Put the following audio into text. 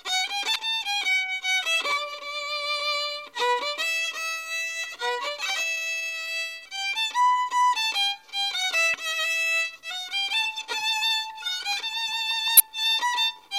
(no speech)